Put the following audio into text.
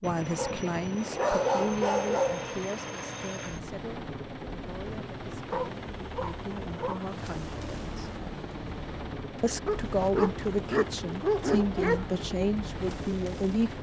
While his client's pecuniary affairs were still unsettled, the lawyer let his client be taken into her confidence. Let's go to go into the kitchen, thinking the change would be a relief